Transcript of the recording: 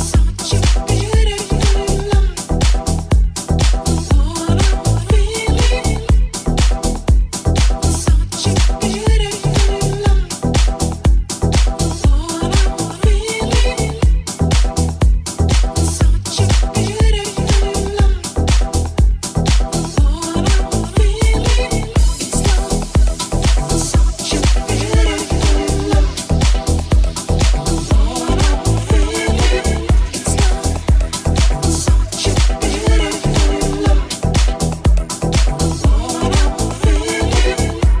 (no speech)